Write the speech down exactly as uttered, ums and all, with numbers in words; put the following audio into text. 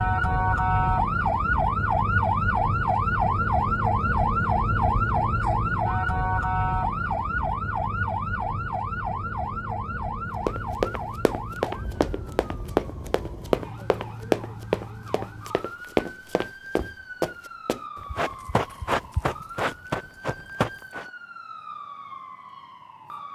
(no speech)